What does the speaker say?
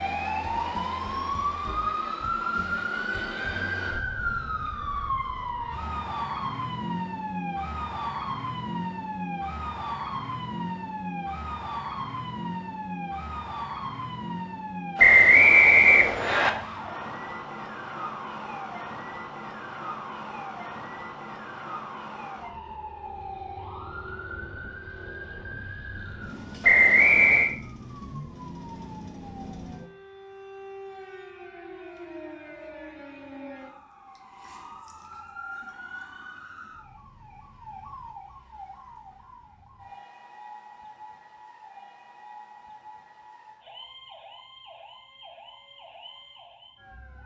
(no speech)